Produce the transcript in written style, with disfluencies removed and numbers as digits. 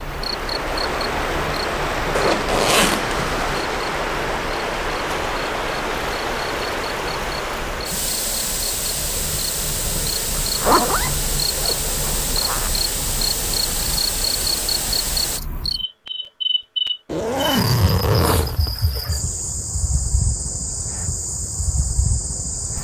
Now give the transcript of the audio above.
(no speech)